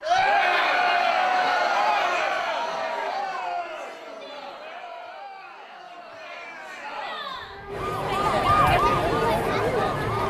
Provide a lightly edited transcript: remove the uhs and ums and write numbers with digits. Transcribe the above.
(no speech)